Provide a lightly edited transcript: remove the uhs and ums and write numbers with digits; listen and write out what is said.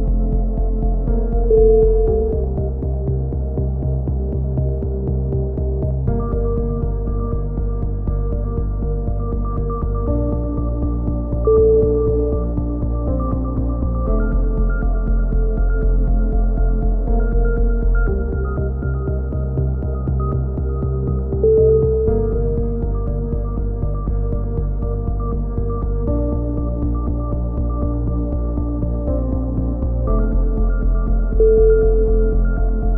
(no speech)